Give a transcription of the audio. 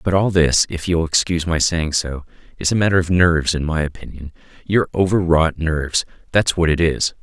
But all this, if you'll excuse my saying so, is a matter of nerves in my opinion. Your overwrought nerves, that's what it is.